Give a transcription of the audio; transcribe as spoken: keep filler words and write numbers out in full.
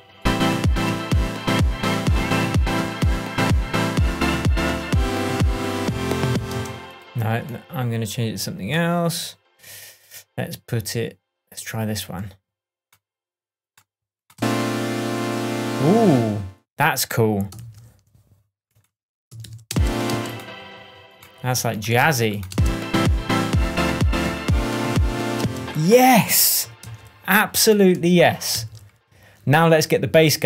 No, I'm going to change it to something else. Let's put it, let's try this one. Ooh, that's cool. That's like jazzy. Yes, absolutely yes. Now let's get the bass going.